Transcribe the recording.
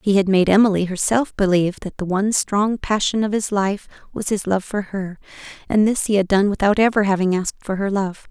He had made Emily herself believe that the one strong passion of his life was his love for her, and this he had done without ever having asked for her love.